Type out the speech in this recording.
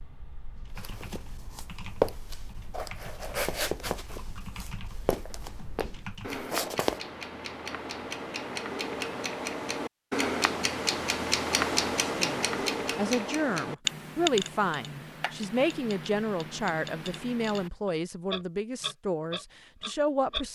As a germ, really fine. She's making a general chart of the female employees of one of the biggest stores to show what